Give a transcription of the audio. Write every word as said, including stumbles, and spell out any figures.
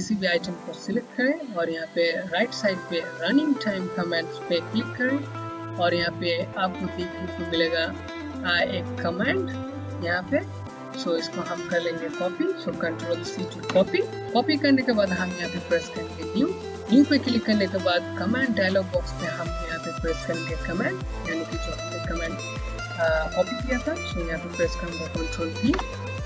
किसी भी आइटम को सिलेक्ट करें और यहाँ पे राइट साइड पे रनिंग टाइम कमेंट्स पे क्लिक करें और यहाँ पे आपको देखने को मिलेगा एक कमेंट यहाँ पे। सो इसको हम कर लेंगे copy. So control C to copy. Copy करने के बाद हम यहाँ पे प्रेस करेंगे न्यू। न्यू पे क्लिक करने के बाद कमेंट डायलॉग बॉक्स पे हम यहाँ पे प्रेस करेंगे कमेंट, यानी कि जो हमने कमेंट कॉपी किया था। सो यहाँ पे प्रेस करेंगे कंट्रोल वी